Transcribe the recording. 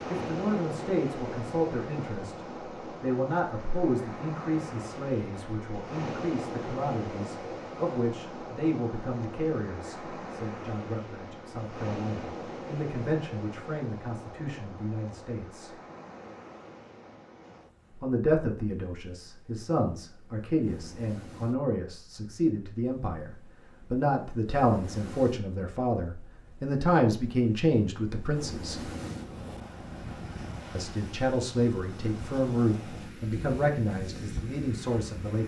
If the Northern states will consult their interest, they will not oppose the increase in slaves which will increase the commodities of which they will become the carriers, said John Rutledge, South Carolina, in the convention which framed the Constitution of the United States. On the death of Theodosius, his sons, Arcadius and Honorius, succeeded to the empire, but not to the talents and fortune of their father, and the times became changed with the princes. Thus did chattel slavery take firm root and become recognized as the leading source of the labor